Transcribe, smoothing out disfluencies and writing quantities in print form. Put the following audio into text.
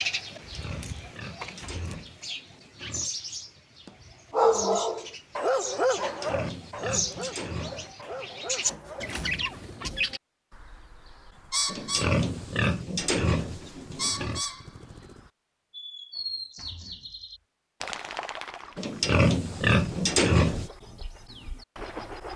(no speech)